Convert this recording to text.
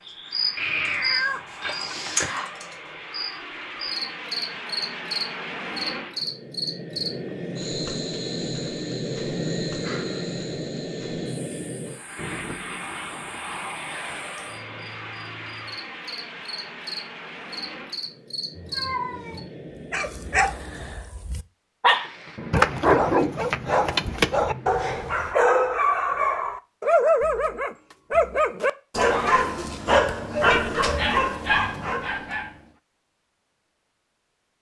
(no speech)